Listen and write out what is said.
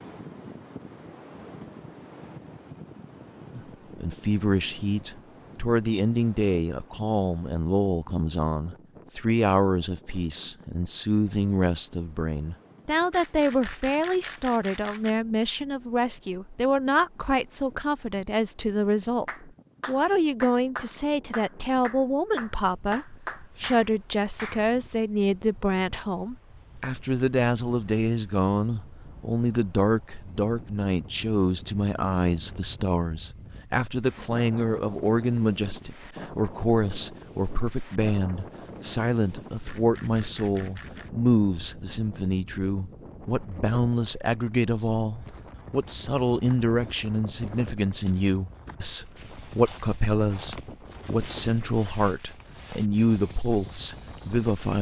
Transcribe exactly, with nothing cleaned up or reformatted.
In feverish heat, toward the ending day a calm and lull comes on, three hours of peace and soothing rest of brain. Now that they were fairly started on their mission of rescue, they were not quite so confident as to the result. "What are you going to say to that terrible woman, Papa?" shuddered Jessica as they neared the Brant home. "After the dazzle of day is gone, only the dark, dark night shows to my eyes the stars. After the clangor of organ majestic, or chorus, or perfect band, silent athwart my soul, moves the symphony true. What boundless aggregate of all, what subtle indirection and significance in you! What capellas, what central heart, and you the pulse, vivifying